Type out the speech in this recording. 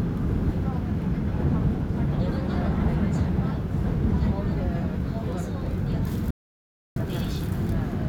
(no speech)